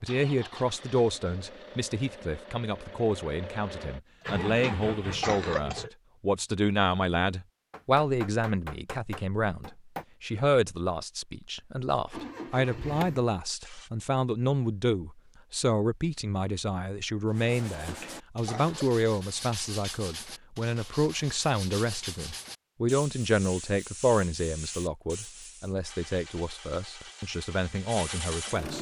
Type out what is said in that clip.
But ere he had crossed the door-stones, Mr. Heathcliff, coming up the causeway, encountered him, and laying hold of his shoulder asked, "What's to do now, my lad?" While they examined me, Cathy came round. She heard the last speech, and laughed. I had applied the last, and found that none would do, so, repeating my desire that she would remain there, I was about to hurry home as fast as I could, when an approaching sound arrested me. We don't in general take to foreigners here, Mr. Lockwood, unless they take to us first, conscious of anything odd in her request.